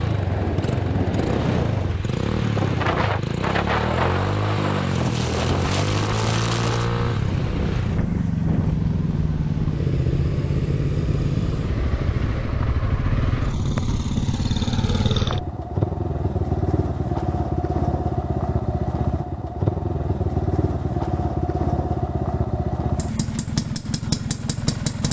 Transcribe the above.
(no speech)